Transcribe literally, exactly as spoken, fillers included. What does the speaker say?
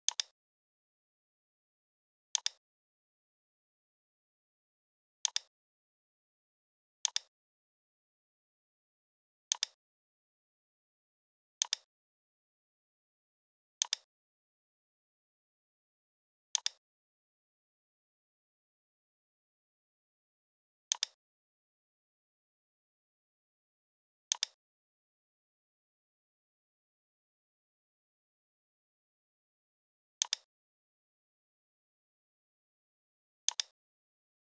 (no speech)